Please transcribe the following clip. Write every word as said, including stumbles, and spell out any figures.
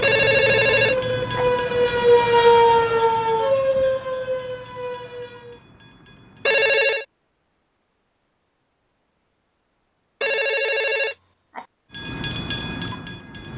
(no speech)